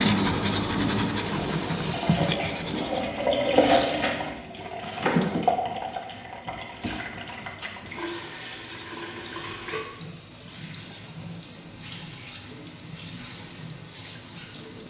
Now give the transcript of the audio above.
(no speech)